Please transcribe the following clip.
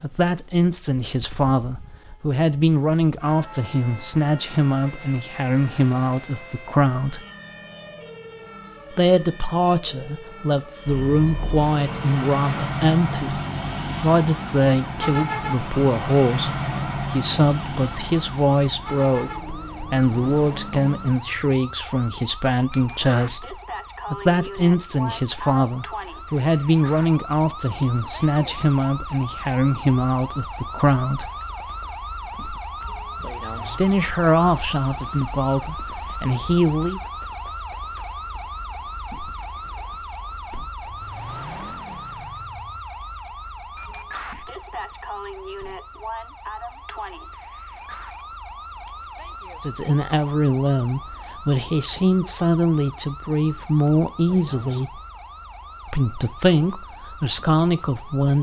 At that instant his father, who had been running after him, snatched him up and carried him out of the crowd. Their departure left the room quiet and rather empty. Why did they kill the poor horse? He sobbed, but his voice broke, and the words came in shrieks from his panting chest. At that instant his father, who had been running after him, snatched him up and carried him out of the crowd. "Finish her off," shouted Nikolka, and he leaped in every limb, but he seemed suddenly to breathe more easily. To think, Raskolnikov went